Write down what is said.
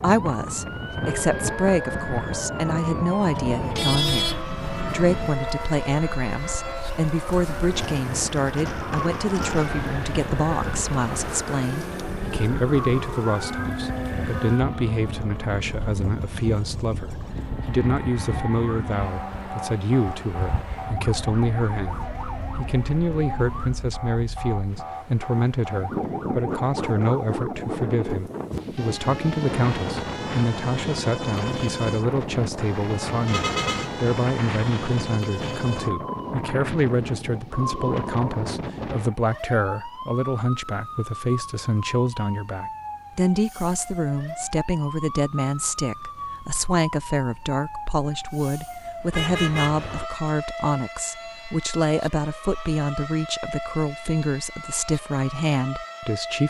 I was, except Sprague, of course, and I had no idea he'd gone there. Drake wanted to play anagrams, and before the bridge game started, I went to the trophy room to get the box, Miles explained. He came every day to the Rostovs, but did not behave to Natasha as an affianced lover. He did not use the familiar vow, but said you to her, and kissed only her hand. He continually hurt Princess Mary's feelings and tormented her, but it cost her no effort to forgive him. He was talking to the Countess, and Natasha sat down beside a little chess table with Sonia, thereby inviting Prince Andrew to come too. He carefully registered the principal accomplice of the Black Terror, a little hunchback with a face to send chills down your back. Dundee crossed the room, stepping over the dead man's stick, a swank affair of dark, polished wood with a heavy knob of carved onyx, which lay about a foot beyond the reach of the curled fingers of the stiff right hand. His chief